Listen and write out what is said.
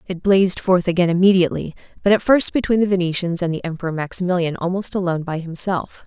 It blazed forth again immediately, but at first between the Venetians and the Emperor Maximilian almost alone by himself.